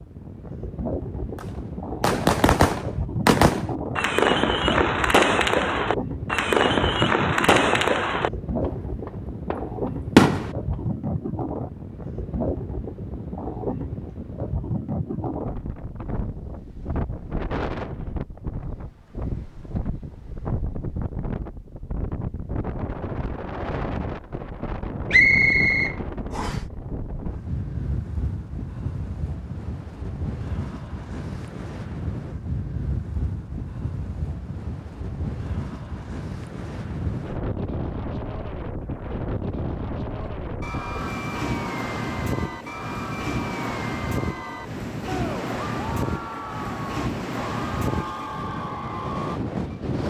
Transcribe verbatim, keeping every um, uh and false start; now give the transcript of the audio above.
(no speech)